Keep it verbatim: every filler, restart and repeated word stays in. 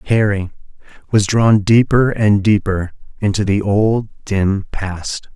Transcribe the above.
Harry was drawn deeper and deeper into the old, dim past.